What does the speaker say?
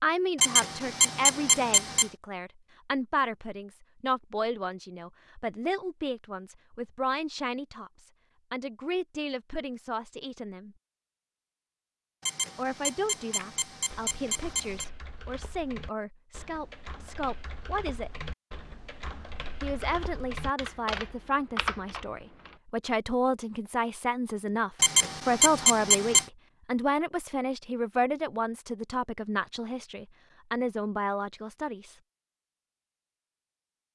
I mean to have turkey every day, he declared. And batter puddings, not boiled ones, you know, but little baked ones with brown shiny tops, and a great deal of pudding sauce to eat in them. Or if I don't do that, I'll paint pictures, or sing, or sculpt, what is it? He was evidently satisfied with the frankness of my story, which I told in concise sentences enough, for I felt horribly weak, and when it was finished he reverted at once to the topic of natural history and his own biological studies.